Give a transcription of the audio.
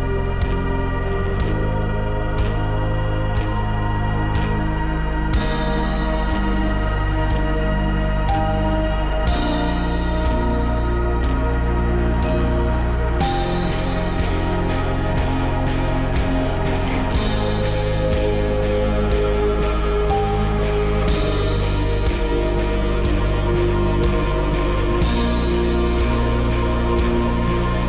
(no speech)